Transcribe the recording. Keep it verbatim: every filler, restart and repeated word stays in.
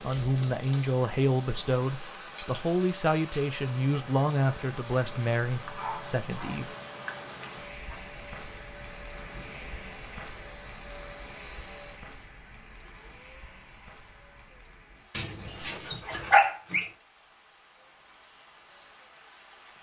on whom the angel hail bestowed, the holy salutation used long after to blessed Mary, second Eve.